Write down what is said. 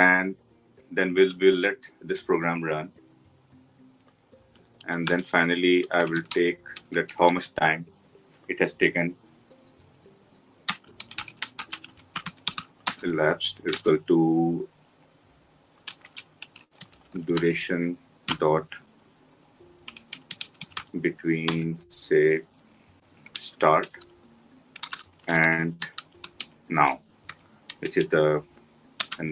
and then we'll let this program run. And then finally, I will take that how much time it has taken elapsed is equal to duration dot between, say, start and now, which is the